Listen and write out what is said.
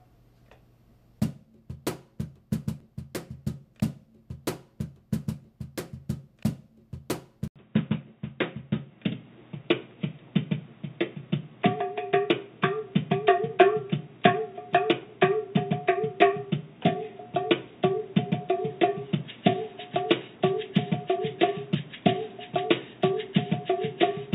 (no speech)